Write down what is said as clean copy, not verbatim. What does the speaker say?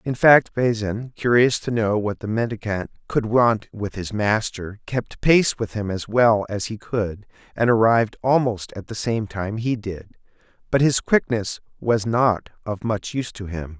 In fact, Bazin, curious to know what the mendicant could want with his master, kept pace with him as well as he could, and arrived almost at the same time he did. But his quickness was not of much use to him.